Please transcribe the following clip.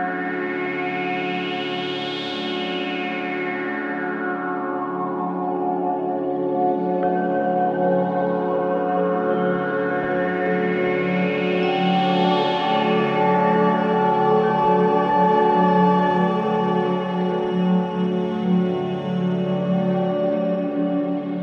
(no speech)